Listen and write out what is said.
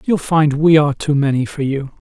you'll find we are too many for you.